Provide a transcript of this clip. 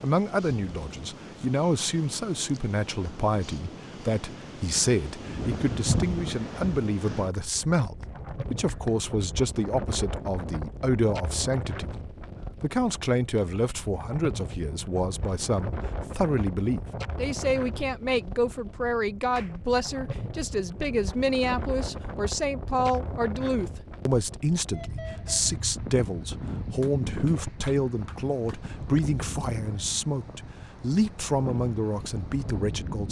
Among other new dodges, he now assumed so supernatural a piety that, he said, he could distinguish an unbeliever by the smell, which of course was just the opposite of the odour of sanctity. The Count's claim to have lived for hundreds of years was, by some, thoroughly believed. They say we can't make Gopher Prairie, God bless her, just as big as Minneapolis or St. Paul or Duluth. Almost instantly, 6 devils, horned, hoofed, tailed and clawed, breathing fire and smoked, leaped from among the rocks and beat the wretched gold